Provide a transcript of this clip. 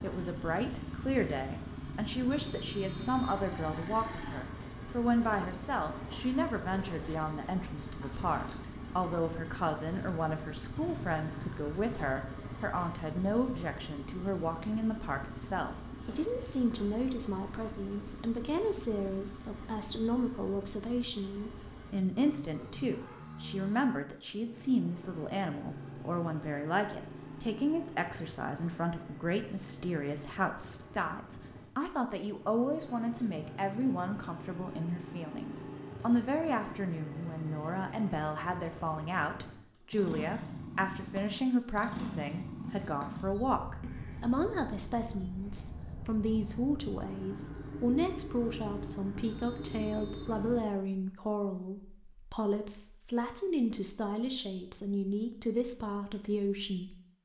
It was a bright, clear day, and she wished that she had some other girl to walk with her, for when by herself, she never ventured beyond the entrance to the park, although if her cousin or one of her school friends could go with her, her aunt had no objection to her walking in the park itself. He didn't seem to notice my presence and began a series of astronomical observations. In an instant, too, she remembered that she had seen this little animal, or one very like it, taking its exercise in front of the great mysterious house. Besides, I thought that you always wanted to make everyone comfortable in her feelings. On the very afternoon when Nora and Belle had their falling out, Julia, after finishing her practicing, had gone for a walk. Among other specimens from these waterways, Ornette brought up some peacock-tailed Labellarian coral, polyps flattened into stylish shapes and unique to this part of the ocean.